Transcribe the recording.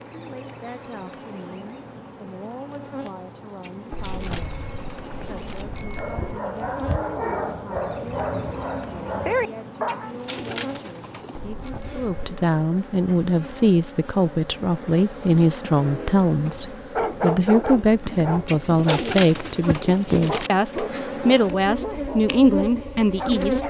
Late that afternoon, the mall was quiet around the corner. Shoppers listened eagerly for the high heels and prepared to feel more joy. If he swooped down and would have seized the culprit roughly in his strong talons, but the hippo begged him for Salah's sake to be gentle. Middle West, New England, and the East